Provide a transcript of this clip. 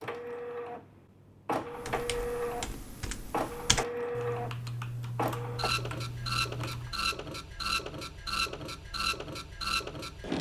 (no speech)